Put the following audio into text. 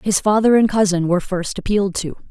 His father and cousin were first appealed to.